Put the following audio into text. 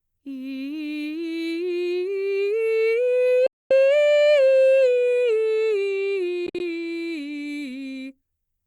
(no speech)